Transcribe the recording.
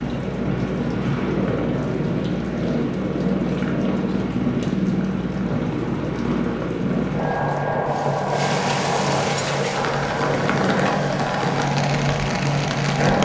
(no speech)